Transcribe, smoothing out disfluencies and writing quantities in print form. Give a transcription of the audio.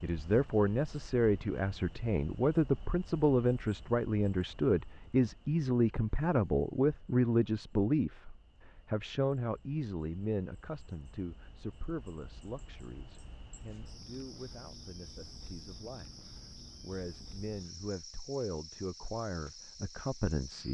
It is therefore necessary to ascertain whether the principle of interest rightly understood is easily compatible with religious belief. Have shown how easily men accustomed to superfluous luxuries can do without the necessities of life, whereas men who have toiled to acquire a competency